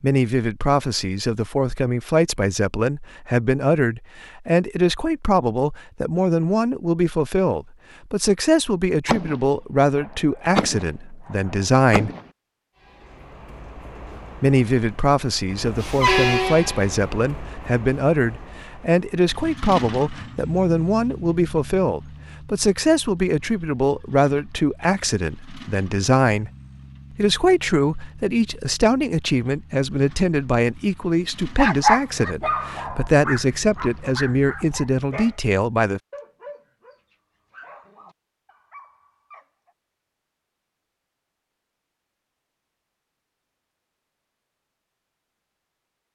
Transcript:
Many vivid prophecies of the forthcoming flights by Zeppelin have been uttered, and it is quite probable that more than one will be fulfilled. But success will be attributable rather to accident than design. Many vivid prophecies of the forthcoming flights by Zeppelin have been uttered, and it is quite probable that more than one will be fulfilled. But success will be attributable rather to accident than design. It is quite true that each astounding achievement has been attended by an equally stupendous accident, but that is accepted as a mere incidental detail by the